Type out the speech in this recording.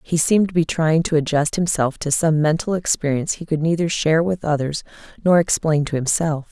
He seemed to be trying to adjust himself to some mental experience he could neither share with others nor explain to himself.